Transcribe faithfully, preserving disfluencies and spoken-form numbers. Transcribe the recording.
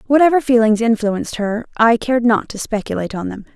Whatever feelings influenced her, I cared not to speculate on them.